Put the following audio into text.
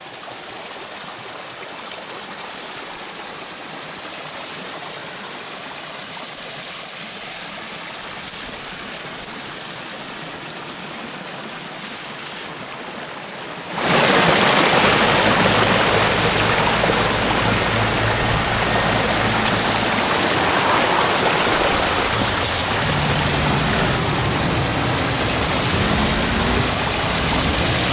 (no speech)